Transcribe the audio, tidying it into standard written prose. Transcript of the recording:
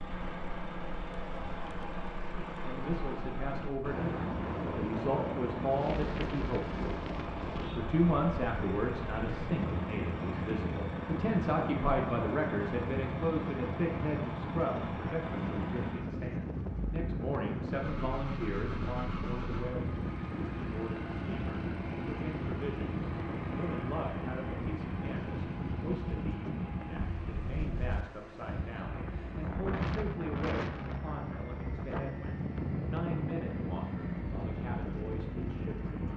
This was to pass over. The result was all that could be hoped for. For 2 months afterwards, not a single native was visible. The tents occupied by the wreckers had been enclosed in a thick hedge of scrub to protect them from drifting sand. Next morning, 7 volunteers launched toward the whale boarded steamer to bring provisions. William Luck had a piece of canvas, hoisted the main mast upside down, and pulled safely away from the pond mill against the headland. 9 minutes longer, while the cabin boys stood shivering.